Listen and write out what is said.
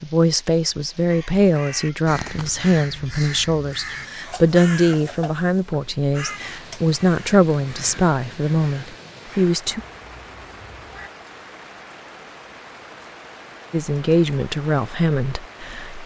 The boy's face was very pale as he dropped his hands from Penny's shoulders, but Dundee, from behind the portieres, was not troubling to spy for the moment. He was too his engagement to Ralph Hammond.